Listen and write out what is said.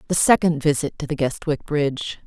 The second visit to the Guestwick Bridge